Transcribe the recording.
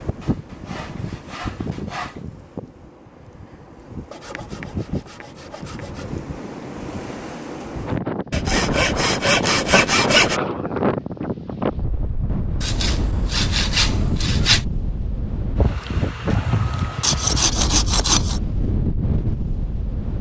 (no speech)